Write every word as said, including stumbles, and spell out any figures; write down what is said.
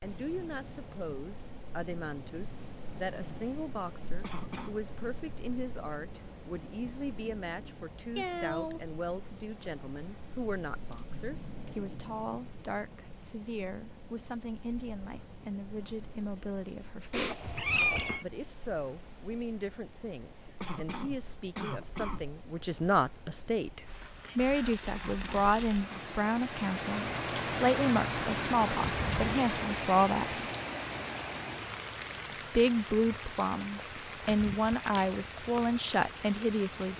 And do you not suppose, Adeimantus, that a single boxer, who was perfect in his art, would easily be a match for two stout and well-to-do gentlemen who were not boxers? He was tall, dark, severe, with something Indian-like in the rigid immobility of her face. But if so, we mean different things, and he is speaking of something which is not a state. Mary Jussac was broad and brown of countenance, slightly marked by smallpox, but handsome for all that. Big blue plum, and one eye was swollen shut and hideously